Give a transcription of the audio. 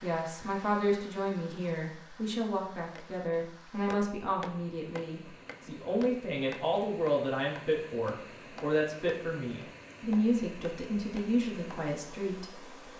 Yes, my father is to join me here. We shall walk back together, and I must be off immediately. It's the only thing in all the world that I am fit for, or that's fit for me. The music drifted into the usually quiet street.